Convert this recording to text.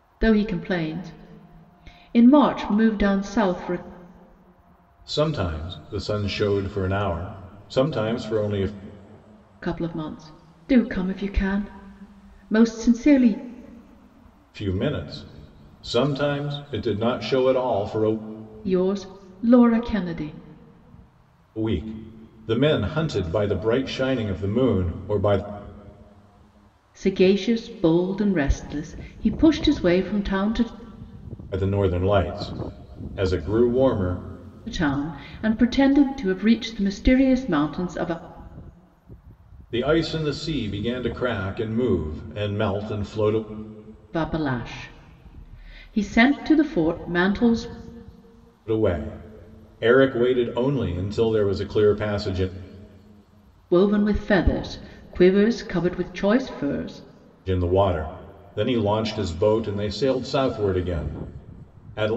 though he complained. In March we moved down south for Sometimes the sun showed for an hour, sometimes for only a couple of months. Do come if you can. Most sincerely, few minutes. Sometimes it did not show at all for yours, Laura Kennedy. A week. The men hunted by the bright shining of the moon or by sagacious, bold, and restless, he pushed his way from town to by the northern lights. As it grew warmer, the town, and pretended to have reached the mysterious mountains of the ice in the sea began to crack and move and melt and float of Appalach. He sent to the fort mantles away. Eric waited only until there was a clear passage woven with feathers, quivers covered with choice furs in the water. Then he launched his boat and they sailed southward again.